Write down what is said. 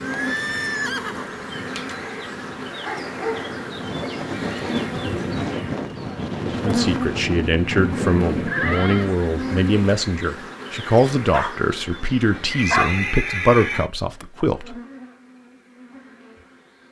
What secret she had entered from a morning world, maybe a messenger. She calls the doctor, Sir Peter Teasing, and picks buttercups off the quilt.